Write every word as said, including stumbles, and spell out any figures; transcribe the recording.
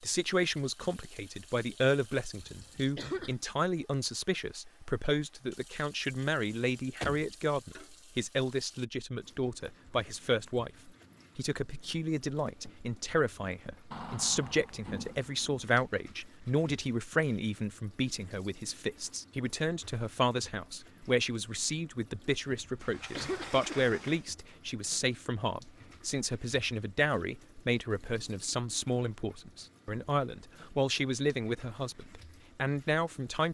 The situation was complicated by the Earl of Blessington, who, entirely unsuspicious, proposed that the Count should marry Lady Harriet Gardiner, his eldest legitimate daughter by his first wife. He took a peculiar delight in terrifying her, in subjecting her to every sort of outrage, nor did he refrain even from beating her with his fists. He returned to her father's house, where she was received with the bitterest reproaches, but where at least she was safe from harm, since her possession of a dowry made her a person of some small importance in Ireland, while she was living with her husband. And now from time